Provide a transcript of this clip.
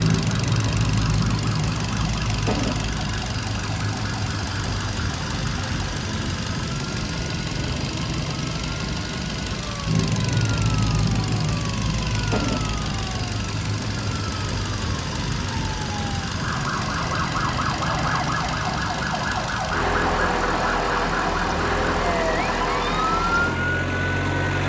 (no speech)